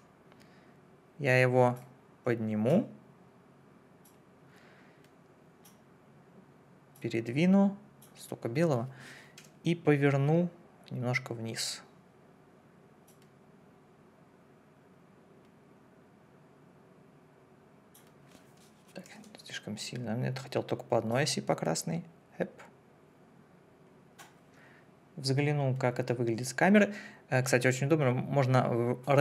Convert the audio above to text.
Я его подниму, передвину, столько белого, и поверну немножко вниз. Так, слишком сильно. Я хотел только по одной оси по красной. Взгляну, как это выглядит с камеры. Кстати, очень удобно. Можно